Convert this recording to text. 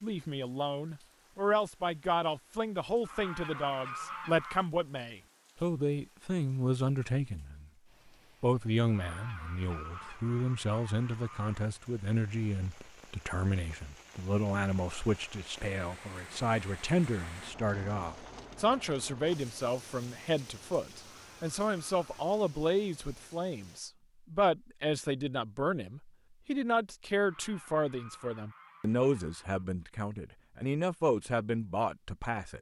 Leave me alone, or else by God I'll fling the whole thing to the dogs, let come what may. So the thing was undertaken, and both the young man and the old threw themselves into the contest with energy and determination. The little animal switched its tail, for its sides were tender, and started off. Sancho surveyed himself from head to foot, and saw himself all ablaze with flames. But, as they did not burn him, he did not care 2 farthings for them. The noses have been counted, and enough votes have been bought to pass it.